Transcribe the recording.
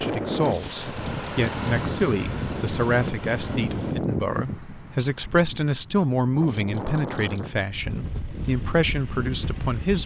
it exalts, yet Maxilli, the seraphic aesthete of Edinburgh, has expressed in a still more moving and penetrating fashion the impression produced upon his